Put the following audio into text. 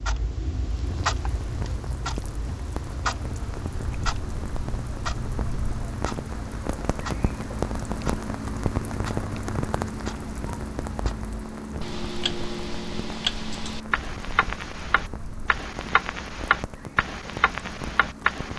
(no speech)